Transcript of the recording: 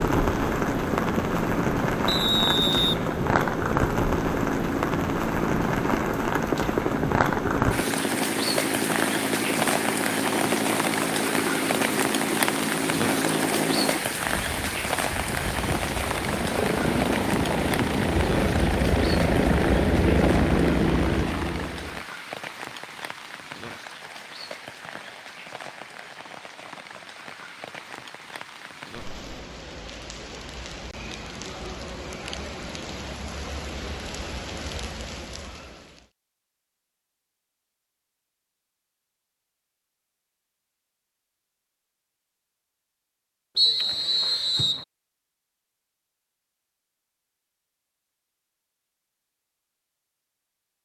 (no speech)